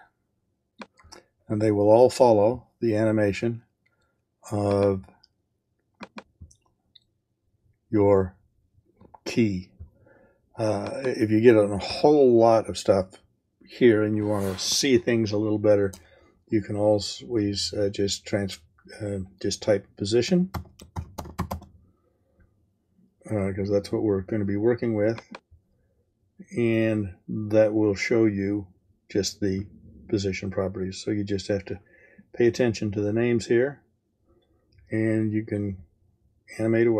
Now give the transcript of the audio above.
And they will all follow the animation of your key. If you get a whole lot of stuff here and you want to see things a little better, you can always just type position, because that's what we're going to be working with, and that will show you just the position properties. So you just have to pay attention to the names here, and you can animate away.